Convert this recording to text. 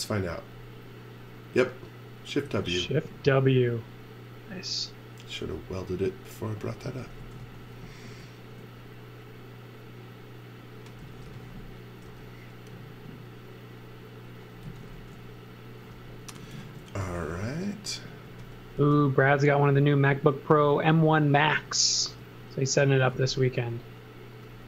Let's find out. Yep. Shift W. Shift W. Nice. Should have welded it before I brought that up. All right. Ooh, Brad's got one of the new MacBook Pro M1 Max. So he's setting it up this weekend.